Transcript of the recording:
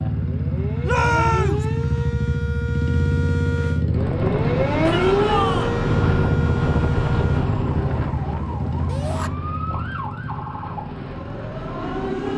(no speech)